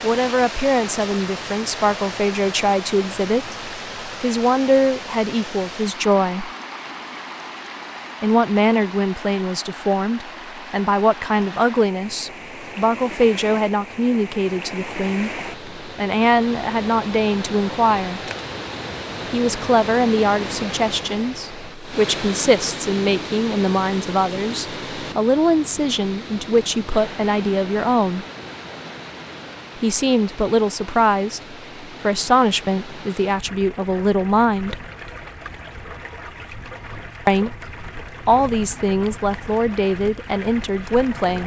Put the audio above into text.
Whatever appearance of indifference Barkilphedro tried to exhibit, his wonder had equaled his joy. In what manner Gwynplaine was deformed, and by what kind of ugliness, Barkilphedro had not communicated to the Queen, and Anne had not deigned to inquire. He was clever in the art of suggestions, which consists in making, in the minds of others, a little incision into which you put an idea of your own. He seemed but little surprised, for astonishment is the attribute of a little mind. All these things left Lord David and entered Gwynplaine.